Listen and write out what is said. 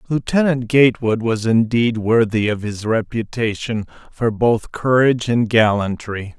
Lieutenant Gatewood was indeed worthy of his reputation for both courage and gallantry.